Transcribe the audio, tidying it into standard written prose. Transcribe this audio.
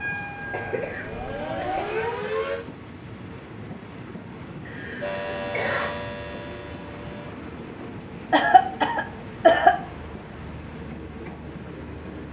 (no speech)